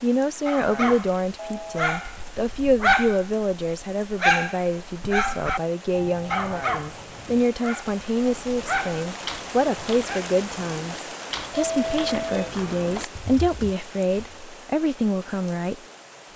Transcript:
No sooner opened the door and peeped in, though few of the Beulah villagers had ever been invited to do so by the gay young Hamiltons, than your tongue spontaneously exclaimed, "What a place for good times!" "Just be patient for a few days, and don't be afraid. Everything will come right."